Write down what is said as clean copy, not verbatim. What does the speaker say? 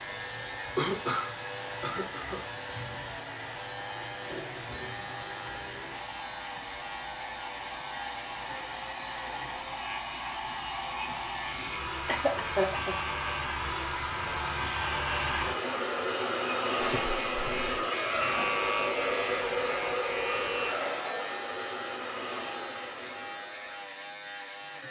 (no speech)